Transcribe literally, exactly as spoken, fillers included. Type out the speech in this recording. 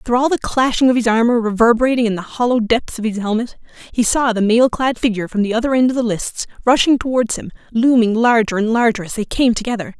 Through all the clashing of his armor reverberating in the hollow depths of his helmet, he saw the mail-clad figure from the other end of the lists, rushing towards him, looming larger and larger as they came together.